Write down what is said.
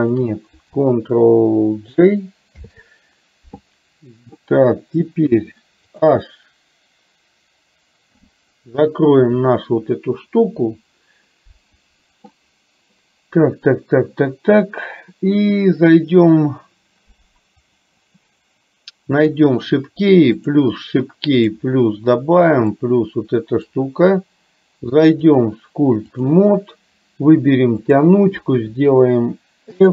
Нет, Ctrl-J. Так, теперь H. Закроем нашу вот эту штуку. Так. И зайдем. Найдем ShiftKey плюс добавим, плюс вот эта штука. Зайдем в Sculpt Mode. Выберем тянучку, сделаем F.